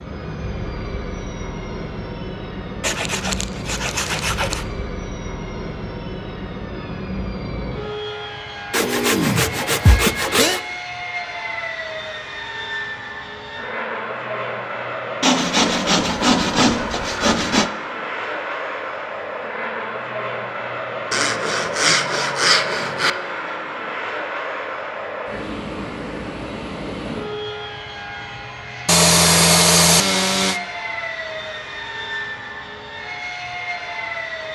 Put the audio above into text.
(no speech)